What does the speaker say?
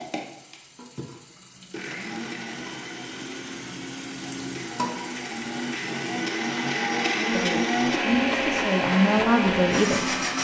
Oh, I used to say I'm not allowed to go either.